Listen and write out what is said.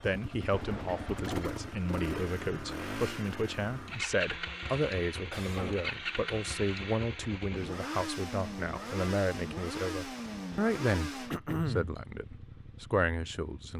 Then he helped him off with his wet and muddy overcoat, pushed him into a chair, and said, "Other aides were coming and going, but all save 1 or 2 windows of the house were dark now, and the merrymaking was over." "All right then," said Langdon, squaring his shoulders and